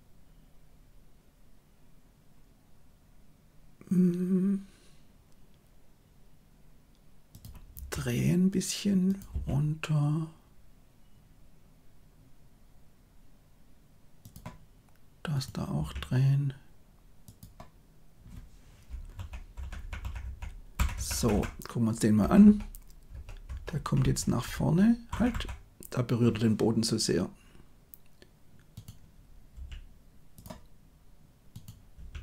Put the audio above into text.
Drehen ein bisschen runter. Das da auch drehen. So, gucken wir uns den mal an. Der kommt jetzt nach vorne. Halt, da berührt er den Boden so sehr.